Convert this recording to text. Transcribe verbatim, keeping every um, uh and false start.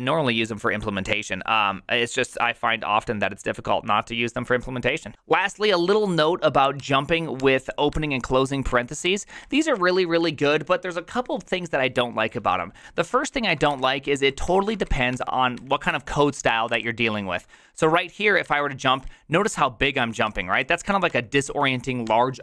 normally use them for implementation. Um, it's just I find often that it's difficult not to use them for implementation. Lastly, a little note about jumping with opening and closing parentheses. These are really, really good, but there's a couple of things that I don't like about them. The first thing I don't like is it totally depends on what kind of code style that you're dealing with. So right here, if I were to jump, notice how big I'm jumping, right? That's kind of like a disorienting large